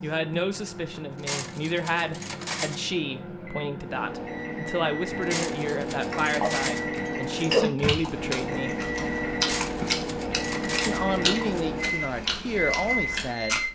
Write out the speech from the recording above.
You had no suspicion of me, neither had she, pointing to Dot, until I whispered in her ear at that fireside, and she so nearly betrayed me. On leaving the Cunard here, Ollie said,